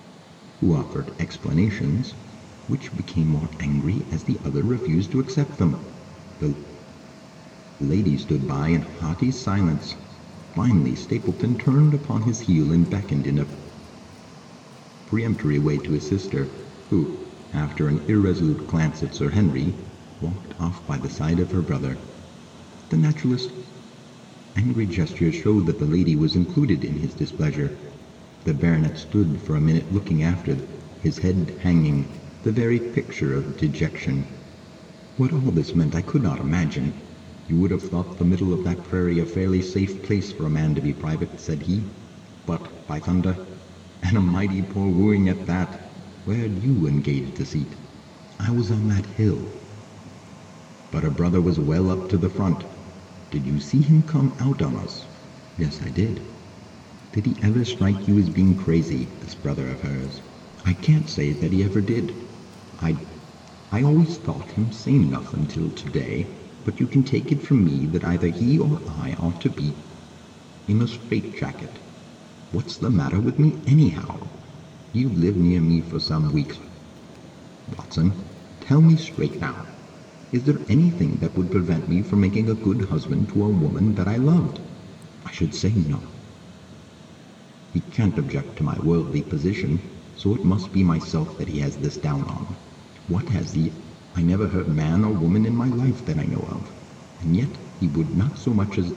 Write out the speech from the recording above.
who offered explanations, which became more angry as the other refused to accept them. The lady stood by in haughty silence. Finally, Stapleton turned upon his heel and beckoned in a peremptory way to his sister, who, after an irresolute glance at Sir Henry, walked off by the side of her brother. The naturalist's angry gesture showed that the lady was included in his displeasure. The baronet stood for a minute looking after, his head hanging, the very picture of dejection. What all this meant I could not imagine. "You would have thought the middle of that prairie a fairly safe place for a man to be private," said he. "But, by thunder, and a mighty poor wooing at that, where'd you engage the seat?" "I was on that hill." "But a brother was well up to the front. Did you see him come out on us?" "Yes, I did." "Did he ever strike you as being crazy, this brother of hers?" "I can't say that he ever did. I always thought him sane enough until today, but you can take it from me that either he or I ought to be in a straitjacket. What's the matter with me, anyhow? You've lived near me for some weeks. Watson, tell me straight now. Is there anything that would prevent me from making a good husband to a woman that I loved?" "I should say no." "He can't object to my worldly position, so it must be myself that he has this down on. What has he? I never hurt man or woman in my life that I know of, and yet he would not so much as